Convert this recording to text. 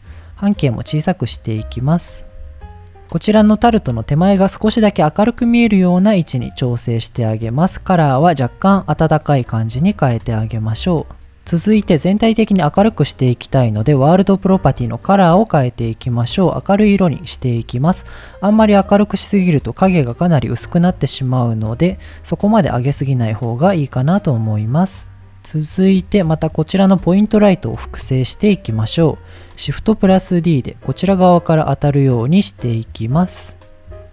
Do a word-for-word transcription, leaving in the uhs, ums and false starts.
半径も小さくしていきます。こちらのタルトの手前が少しだけ明るく見えるような位置に調整してあげます。カラーは若干暖かい感じに変えてあげましょう。続いて全体的に明るくしていきたいので、ワールドプロパティのカラーを変えていきましょう。明るい色にしていきます。あんまり明るくしすぎると影がかなり薄くなってしまうので、そこまで上げすぎない方がいいかなと思います。続いてまたこちらのポイントライトを複製していきましょう。シフトプラス ディー でこちら側から当たるようにしていきます。